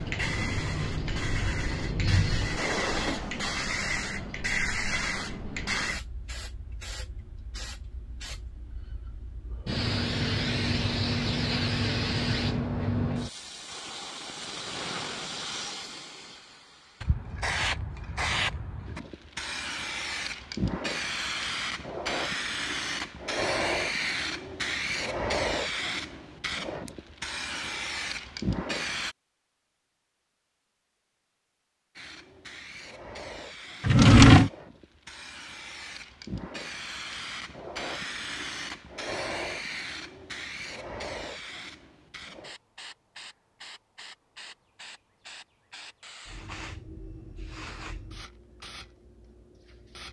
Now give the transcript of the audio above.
(no speech)